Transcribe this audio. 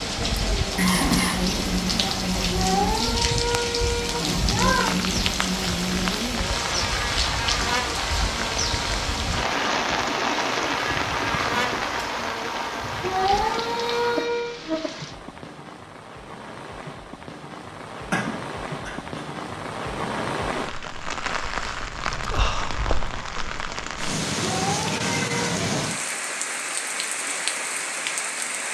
(no speech)